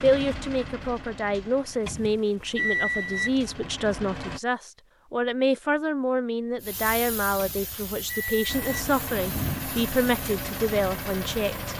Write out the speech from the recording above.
Failure to make a proper diagnosis may mean treatment of a disease which does not exist, or it may furthermore mean that the dire malady from which the patient is suffering be permitted to develop unchecked.